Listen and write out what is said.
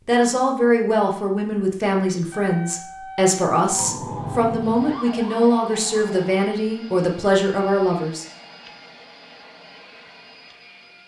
That is all very well for women with families and friends. As for us, from the moment we can no longer serve the vanity or the pleasure of our lovers,